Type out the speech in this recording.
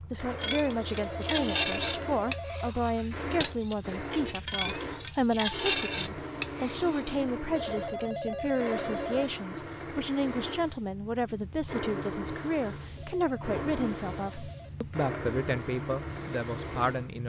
This went very much against the grain at first, for, although I am scarcely more than a thief after all, I am an artistic man, and still retain the prejudice against inferior associations, which an English gentleman, whatever the vicissitudes of his career, can never quite rid himself of. Took back the written paper. There was pardon in